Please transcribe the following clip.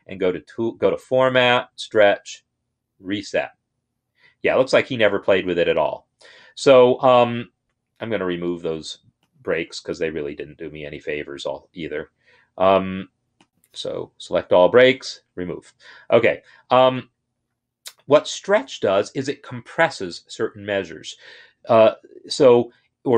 and go to Format, Stretch, Reset. Yeah, it looks like he never played with it at all. So I'm going to remove those breaks because they really didn't do me any favors either. So select all breaks, remove. Okay. What Stretch does is it compresses certain measures. Or